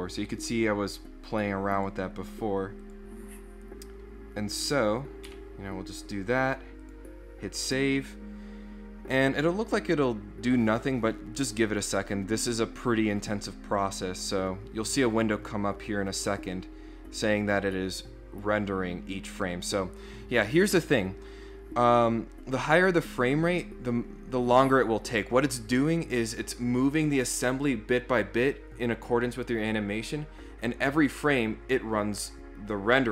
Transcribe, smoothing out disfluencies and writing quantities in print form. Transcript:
So you could see I was playing around with that before. And so, you know, we'll just do that. Hit save. And it'll look like it'll do nothing, but just give it a second. This is a pretty intensive process, so you'll see a window come up here in a second saying that it is rendering each frame. So yeah, here's the thing. The higher the frame rate, the longer it will take. What it's doing is it's moving the assembly bit by bit in accordance with your animation, and every frame it runs the render